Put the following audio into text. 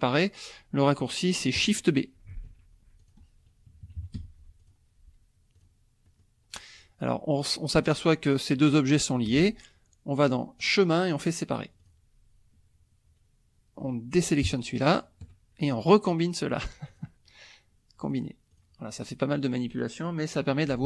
Pareil, le raccourci c'est Shift B. Alors on s'aperçoit que ces deux objets sont liés, on va dans chemin et on fait séparer. On désélectionne celui-là et on recombine cela. Combiner. Voilà, ça fait pas mal de manipulations, mais ça permet d'avoir